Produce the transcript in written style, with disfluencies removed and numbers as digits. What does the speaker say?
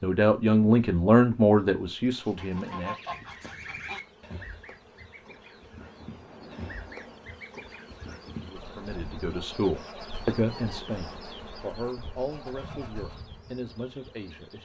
No doubt young Lincoln learned more that was useful to him in after. He was permitted to go to school. Africa and Spain. For her, all the rest of Europe, and as much of Asia as